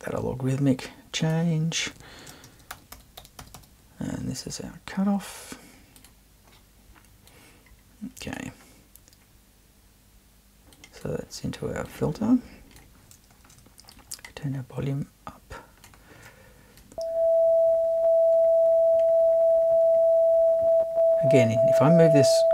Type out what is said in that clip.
that a logarithmic change, and this is our cutoff. Okay, so that's into our filter. Turn our volume up. Again, if I move this